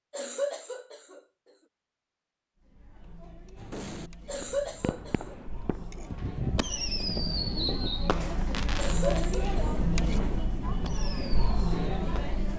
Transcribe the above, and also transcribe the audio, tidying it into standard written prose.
(no speech)